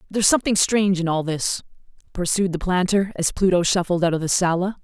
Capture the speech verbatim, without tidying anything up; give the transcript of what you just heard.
"There's something strange in all this," pursued the planter as Pluto shuffled out of the sala.